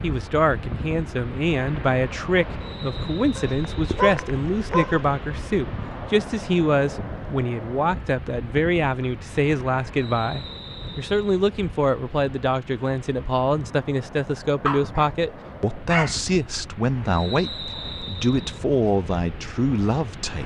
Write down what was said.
He was dark and handsome and, by a trick of coincidence, was dressed in loose Knickerbocker suit, just as he was when he had walked up that very avenue to say his last goodbye. "You're certainly looking for it," replied the doctor, glancing at Paul and stuffing his stethoscope into his pocket. "What thou seest when thou wake, do it for thy true love take."